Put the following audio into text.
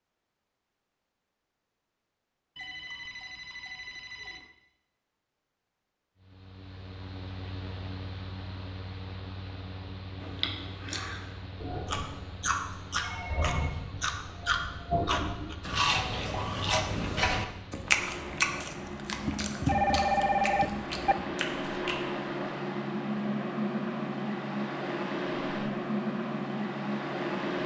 (no speech)